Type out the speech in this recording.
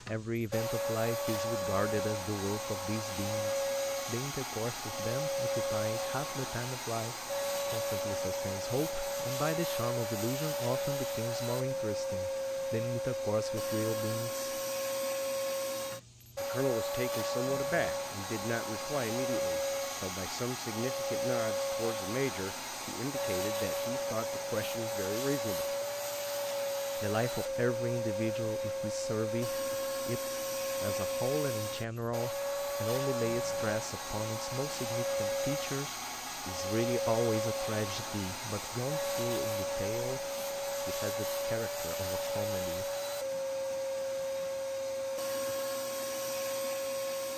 Every event of life is regarded as the work of these beings. The intercourse with them occupies half the time of life, constantly sustains hope, and by the charm of illusion often becomes more interesting than intercourse with real beings. The colonel was taken somewhat aback and did not reply immediately, but by some significant nods towards the major, he indicated that he thought the question very reasonable. The life of every individual, if we survey it as a whole and in general, and only lay stress upon its most significant features, is really always a tragedy, but gone through in detail, it has the character of a comedy.